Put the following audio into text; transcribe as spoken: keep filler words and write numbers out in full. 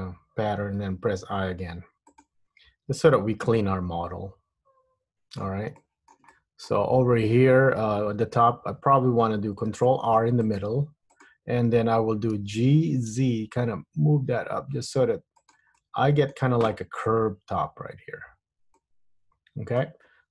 pattern, then press I again. Just so that we clean our model. All right. So over here uh, at the top, I probably want to do Control R in the middle. And then I will do G, Z, kind of move that up just so that I get kind of like a curved top right here. Okay.